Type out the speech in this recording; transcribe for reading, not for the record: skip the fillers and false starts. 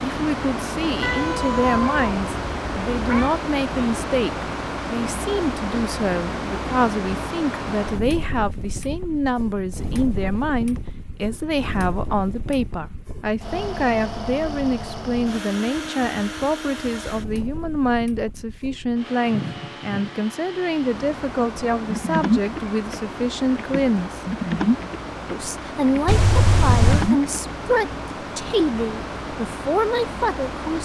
If we could see into their minds, they do not make a mistake. They seem to do so because we think that they have the same numbers in their mind as they have on the paper. I think I have therein explained the nature and properties of the human mind at sufficient length, and considering the difficulty of the subject with sufficient clearness. And light the fire and spread the table before my father comes